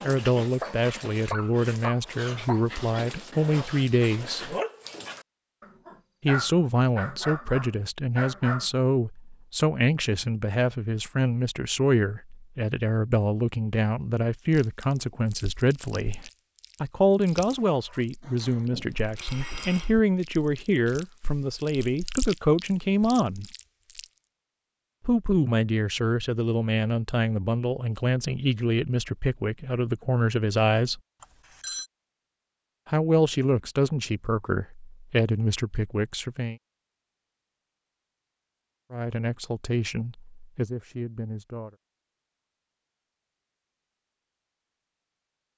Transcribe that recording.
Arabella looked bashfully at her lord and master, who replied, "Only 3 days. He is so violent, so prejudiced, and has been so anxious in behalf of his friend Mr. Sawyer," added Arabella, looking down, "that I fear the consequences dreadfully." "I called in Goswell Street," resumed Mr. Jackson, "and hearing that you were here from the slavey, took a coach and came on." "Pooh, my dear sir," said the little man, untying the bundle, and glancing eagerly at Mr. Pickwick out of the corners of his eyes. "How well she looks, doesn't she, Perker?" added Mr. Pickwick, surveying pride and exultation, as if she had been his daughter.